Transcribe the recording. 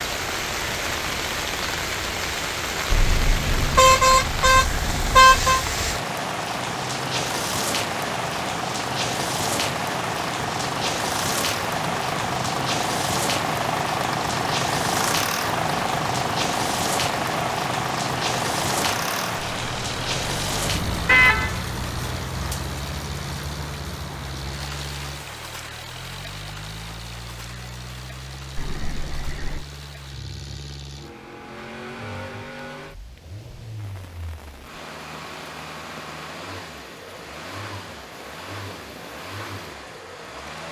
(no speech)